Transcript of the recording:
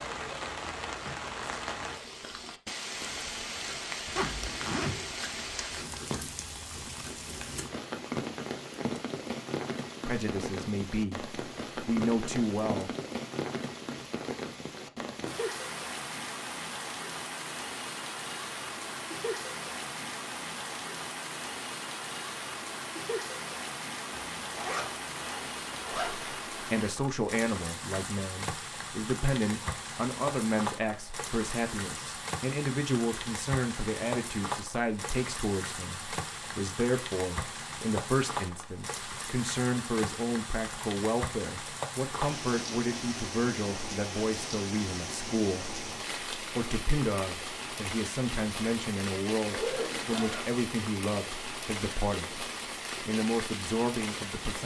Prejudices may be, we know too well. And a social animal, like man, is dependent on other men's acts for his happiness. An individual's concern for the attitude society takes towards him is therefore, in the first instance, concern for his own practical welfare. What comfort would it be to Virgil that boys still leave him at school? Or to Pindar that he is sometimes mentioned in a world from which everything he loved has departed? In the most absorbing of the